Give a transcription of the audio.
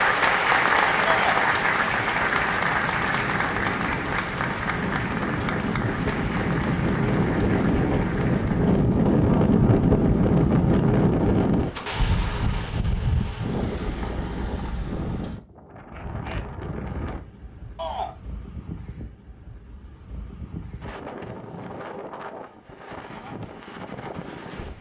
(no speech)